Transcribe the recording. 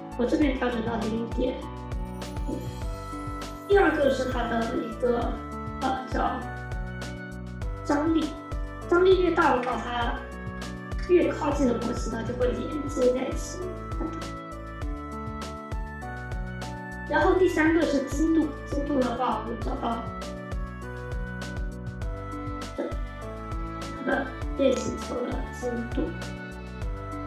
我这边调整到0点。第二个是它的一个叫张力，张力越大的话，它越靠近的模型呢就会连接在一起。然后第三个是精度，精度的话，我们找到它的变形球的精度。